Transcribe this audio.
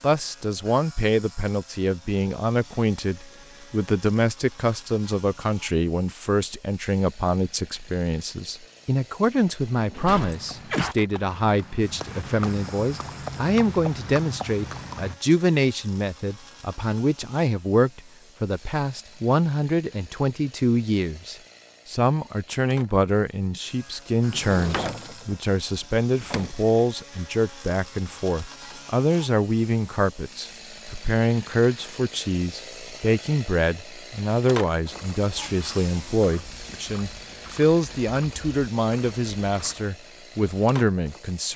Thus does one pay the penalty of being unacquainted with the domestic customs of a country when first entering upon its experiences. In accordance with my promise, stated a high-pitched, effeminate voice, I am going to demonstrate a juvenation method upon which I have worked for the past 122 years. Some are churning butter in sheepskin churns, which are suspended from poles and jerked back and forth. Others are weaving carpets, preparing curds for cheese, baking bread, and otherwise industriously employed. Fills the untutored mind of his master with wonderment concerning